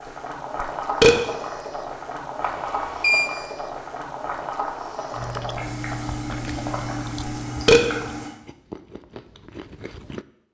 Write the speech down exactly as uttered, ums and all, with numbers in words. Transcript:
(no speech)